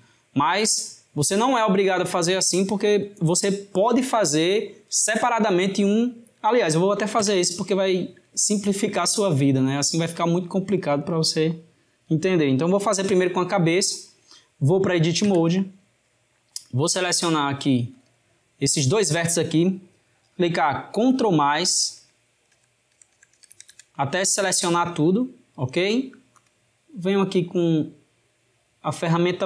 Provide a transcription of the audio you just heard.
Mas você não é obrigado a fazer assim, porque você pode fazer separadamente Aliás, eu vou até fazer isso porque vai simplificar a sua vida, né? Assim vai ficar muito complicado para você entender. Então, vou fazer primeiro com a cabeça. Vou para Edit Mode. Vou selecionar aqui esses 2 vértices aqui. Clicar Ctrl+, até selecionar tudo, ok? Venho aqui com a ferramenta